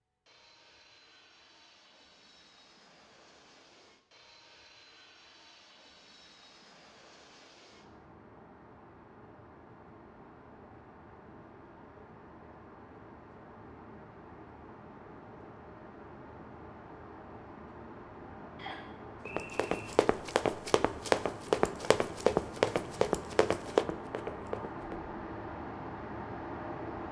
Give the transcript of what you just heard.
(no speech)